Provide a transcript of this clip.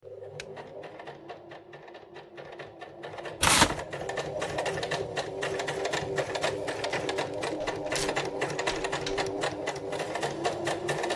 (no speech)